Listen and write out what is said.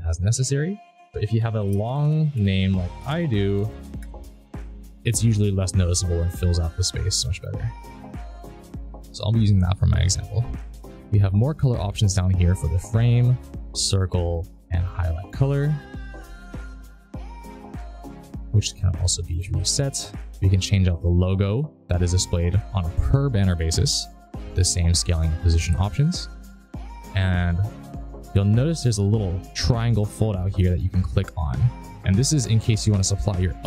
as necessary. But if you have a long name like I do, it's usually less noticeable and fills out the space much better. So I'll be using that for my example. We have more color options down here for the frame, circle, and highlight color, which can also be reset. We can change out the logo that is displayed on a per banner basis, the same scaling and position options. And you'll notice there's a little triangle fold out here that you can click on. And this is in case you want to supply your